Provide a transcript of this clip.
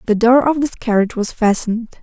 The door of this carriage was fastened.